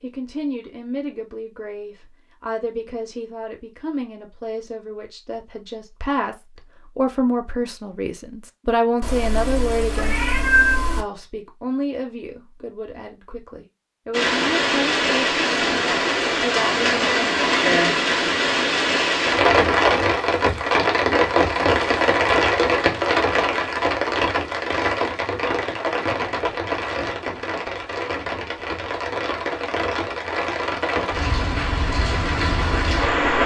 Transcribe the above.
He continued immitigably grave, either because he thought it becoming in a place over which death had just passed, or for more personal reasons. But I won't say another word against you. I'll speak only of you, Goodwood added quickly. It was not a